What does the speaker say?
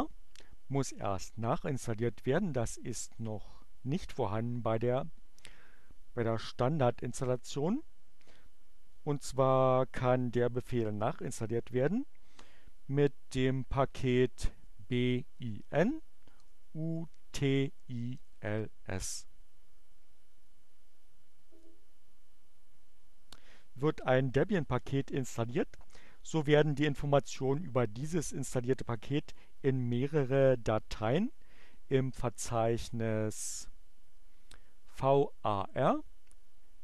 muss erst nachinstalliert werden. Das ist noch nicht vorhanden bei der Standardinstallation. Und zwar kann der Befehl nachinstalliert werden mit dem Paket bin utils. Wird ein Debian-Paket installiert, so werden die Informationen über dieses installierte Paket in mehrere Dateien im Verzeichnis var